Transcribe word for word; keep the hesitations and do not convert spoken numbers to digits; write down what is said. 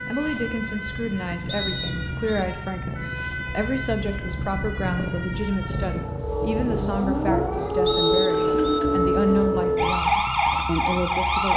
Emily Dickinson scrutinized everything with clear-eyed frankness. Every subject was proper ground for legitimate study, even the somber facts of death and burial, and the unknown life beyond. An irresistible